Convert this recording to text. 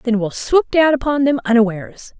then will swoop down upon them unawares.